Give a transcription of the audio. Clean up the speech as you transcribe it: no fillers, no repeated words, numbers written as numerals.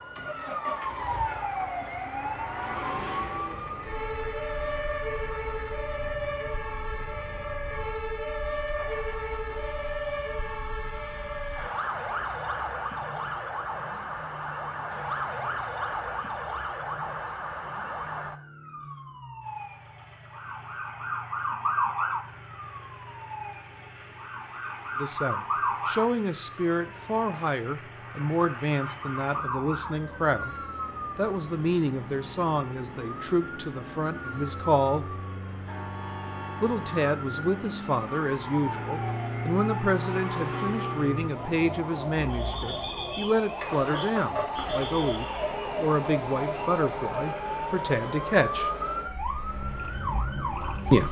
The South, showing a spirit far higher and more advanced than that of the listening crowd. That was the meaning of their song as they trooped to the front at his call. Little Tad was with his father, as usual, and when the president had finished reading a page of his manuscript, he let it flutter down, like a leaf or a big white butterfly, for Tad to catch. Yeah.